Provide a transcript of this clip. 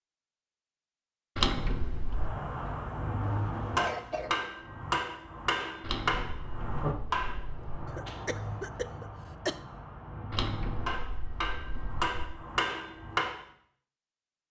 (no speech)